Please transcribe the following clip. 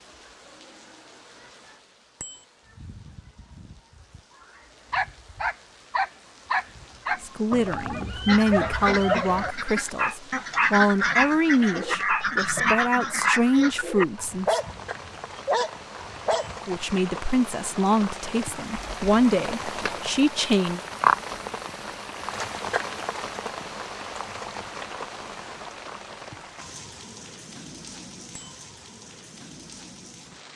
Glittering with many-colored rock crystals, while in every niche were spread out strange fruits which made the princess long to taste them. One day, she chained